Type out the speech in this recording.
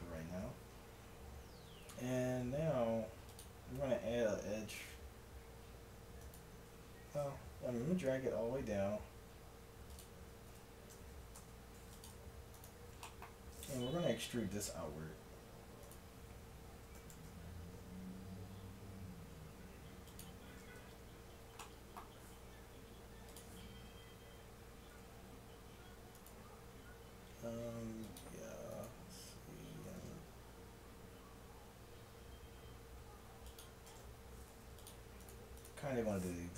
right now. And now we're going to add an edge. Well, I'm going to drag it all the way down. And we're going to extrude this outward. Yeah, let's see. Kind of want to do the